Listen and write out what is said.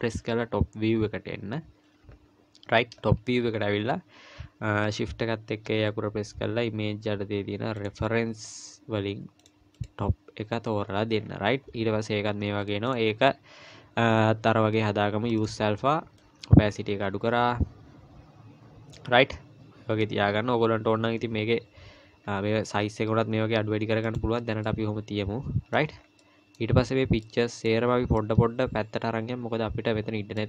press කරලා top view එකට එන්න. right top view එකට ඇවිල්ලා shift එකත් එක්ක ඒ අකුර press කරලා image යටතේ තියෙන reference වලින් top එක තෝරලා දෙන්න. right ඊට පස්සේ ඒකත් මේ වගේ එනවා. ඒක අර වගේ හදාගමු. use alpha opacity එක අඩු කරා. right වගේ තියාගන්න. ඕගොල්ලන්ට ඕන නම් ඉතින් මේකේ මේ size එක උනත් මේ වගේ අඩු වැඩි කරගන්න පුළුවන්. දැනට අපි ඔහොම තියමු. right ඊට පස්සේ මේ pictures සේරම අපි පොඩ පැත්තට අරන් යමු. මොකද අපිට මෙතන ඉඩ